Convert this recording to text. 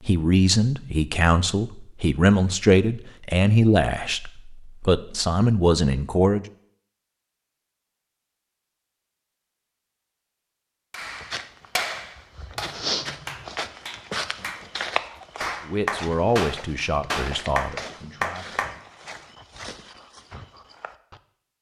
He reasoned, he counseled, he remonstrated, and he lashed. But Simon wasn't encouraged. Wits were always too sharp for his father.